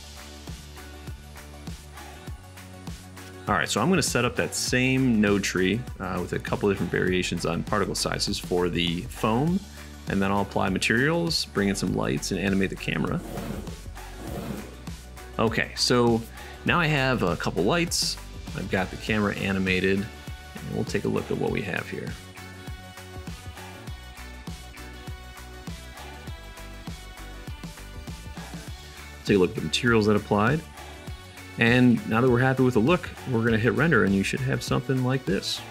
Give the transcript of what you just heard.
All right, so I'm gonna set up that same node tree with a couple different variations on particle sizes for the foam, and then I'll apply materials, bring in some lights, and animate the camera. Okay, so now I have a couple lights, I've got the camera animated, and we'll take a look at what we have here. Take a look at the materials that applied. And now that we're happy with the look, we're going to hit render and you should have something like this.